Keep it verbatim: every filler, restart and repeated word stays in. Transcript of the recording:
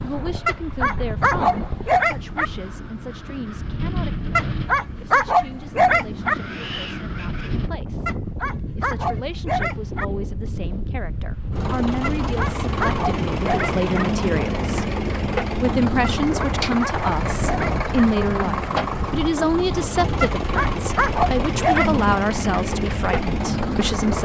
who will wish to conclude therefrom that such wishes and such dreams cannot occur if such changes in the relationship to a person have not taken place, if such relationship was always of the same character. Our memory deals selectively with its later materials, with impressions which come to us in later life. But it is only a deceptive appearance by which we have allowed ourselves to be frightened, which is himself